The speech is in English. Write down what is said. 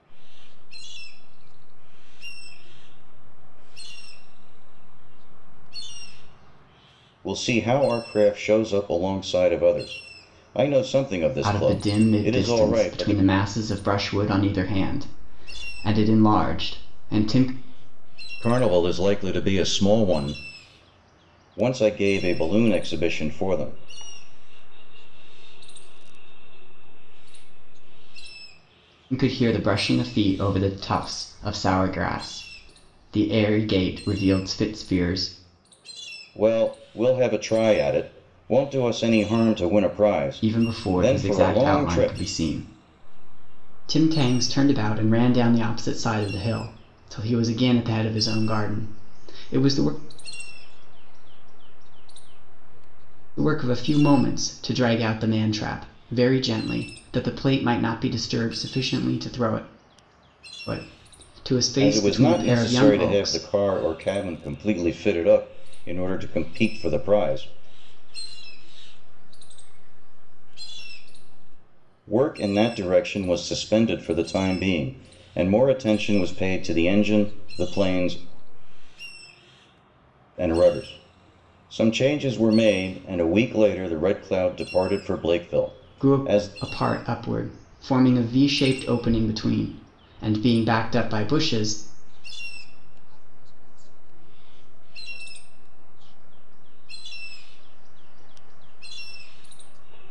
We'll see how our craft shows up alongside of others. I know something of this club. Out of the dim mid-distance between the masses of brushwood on either hand, and it enlarged, and Carnival is likely to be a small one. Once I gave a balloon exhibition for them. You could hear the brushing of feet over the tufts of sour grass. The airy gate revealed Spitzspears. Well, we'll have a try at it. Won't do us any harm to win a prize. Even before his exact outline could be seen. Tim Tangs turned about and ran down the opposite side of the hill, till he was again at the head of his own garden. It was the work of a few moments to drag out the man-trap, very gently, that the plate might not be disturbed sufficiently to throw it. But to his face between a pair of young oaks. It was not necessary to have the car or cabin completely fitted up in order to compete for the prize. Work in that direction was suspended for the time being, and more attention was paid to the engine, the planes, and rudders. Some changes were made, and a week later the Red Cloud departed for Blakeville. Grew apart upward, forming a V-shaped opening between, and being backed up by bushes.